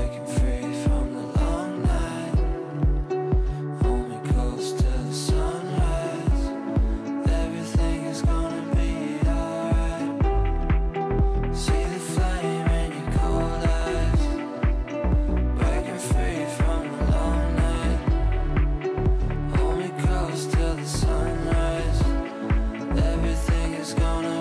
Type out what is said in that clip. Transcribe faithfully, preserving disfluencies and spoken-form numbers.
(no speech)